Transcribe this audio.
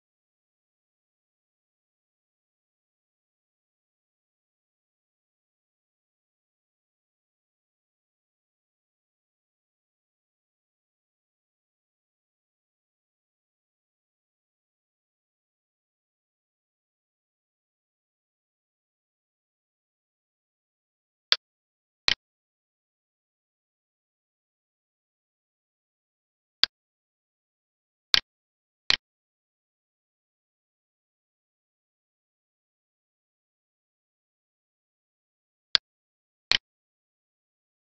(no speech)